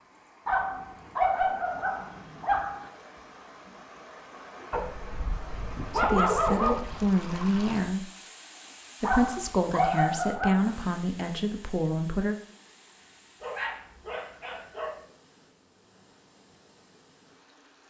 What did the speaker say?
To be a settled bloom in the air, the Princess Goldenhair sat down upon the edge of the pool and put her